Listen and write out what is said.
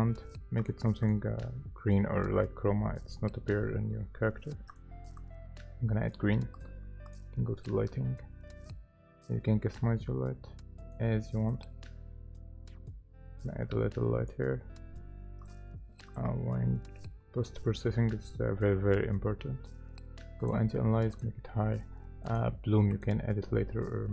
and make it something green or like chroma. It's not appear in your character. I'm gonna add green. You can go to the lighting. You can customize your light as you want. I'm gonna add a little light here. When post-processing is very important. Go anti-analyze, make it high. Bloom you can add it later or